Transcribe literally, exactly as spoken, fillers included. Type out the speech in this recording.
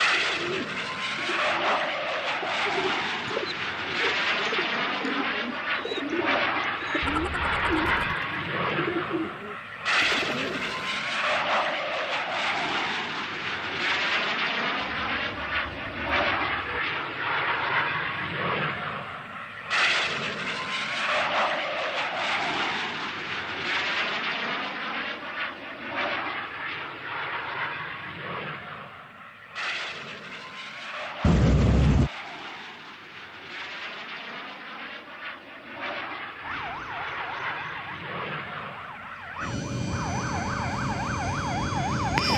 (no speech)